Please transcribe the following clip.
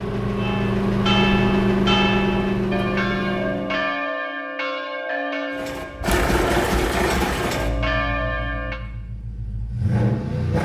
(no speech)